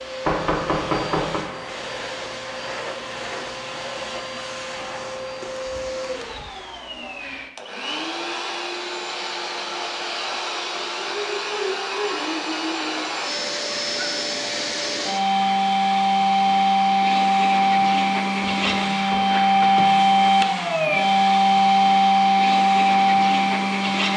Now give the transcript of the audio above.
(no speech)